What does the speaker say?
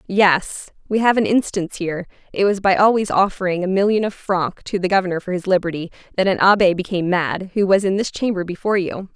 Yes, we have an instance here. It was by always offering 1,000,000 of francs to the governor for his liberty that an abbé became mad, who was in this chamber before you.